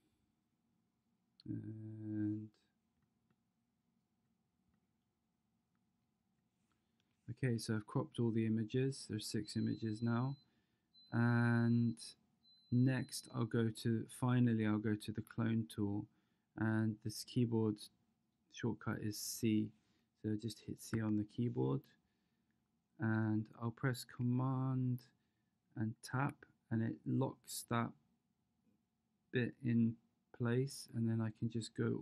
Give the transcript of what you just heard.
And okay, so I've cropped all the images. There's 6 images now. And next I'll go to the clone tool, and this keyboard shortcut is C. So just hit C on the keyboard, and I'll press Command and tap, and it locks that bit in place, and then I can just go